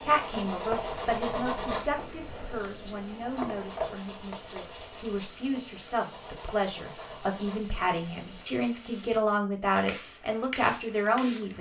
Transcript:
Cat came over, but his most seductive purrs won no notice from his mistress, who refused herself the pleasure of even patting him. The Tyrians could get along without it, and looked after their own heap.